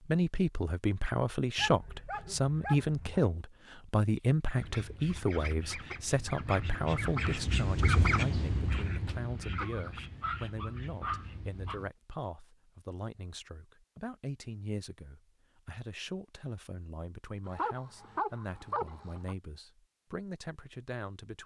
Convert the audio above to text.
Many people have been powerfully shocked, some even killed, by the impact of ether waves set up by powerful discharges of lightning between the clouds and the Earth when they were not in the direct path of the lightning stroke. About 18 years ago, I had a short telephone line between my house and that of one of my neighbours. Bring the temperature down to between